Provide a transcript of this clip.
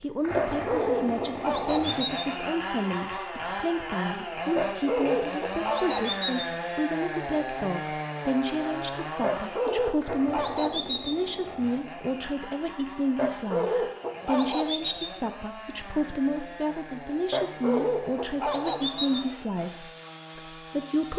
He only practices magic for the benefit of his own family, explained Barney, who was keeping at a respectful distance from the little black dog. Then she arranged his supper, which proved the most varied and delicious meal Ocho had ever eaten in his life. But you